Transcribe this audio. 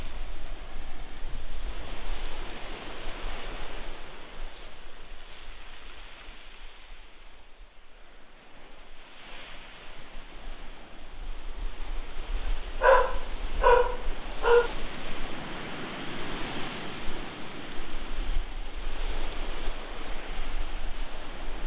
(no speech)